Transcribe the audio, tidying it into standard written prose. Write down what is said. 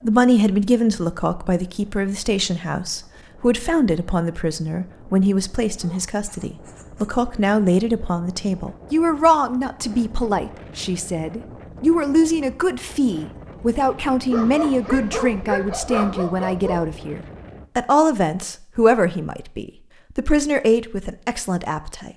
The money had been given to Lecoq by the keeper of the station house, who had found it upon the prisoner when he was placed in his custody. Lecoq now laid it upon the table. "You were wrong not to be polite," she said. "You were losing a good fee. Without counting many a good drink I would stand you when I get out of here." At all events, whoever he might be, the prisoner ate with an excellent appetite.